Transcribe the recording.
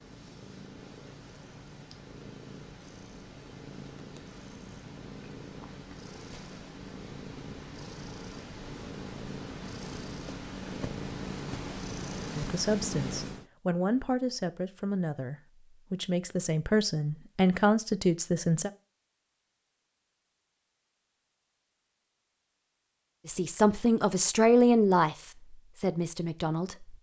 Like a substance, when one part is separate from another, which makes the same person, and constitutes this inseparable. "To see something of Australian life," said Mr. MacDonald.